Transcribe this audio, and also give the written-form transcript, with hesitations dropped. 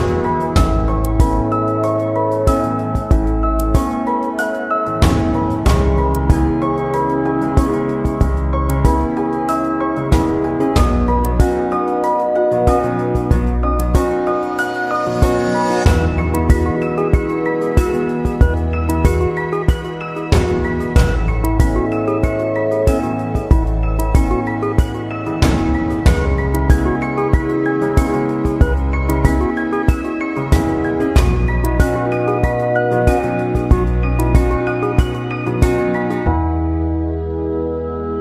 (no speech)